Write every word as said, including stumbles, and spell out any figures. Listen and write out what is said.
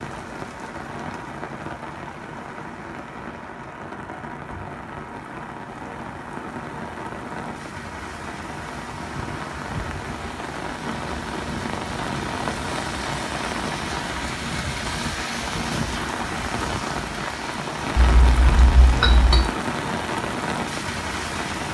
(no speech)